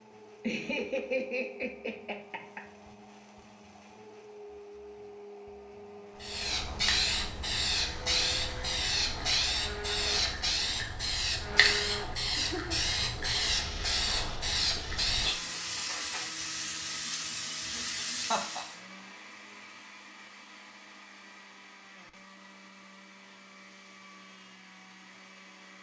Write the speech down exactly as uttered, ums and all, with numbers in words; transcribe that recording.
(no speech)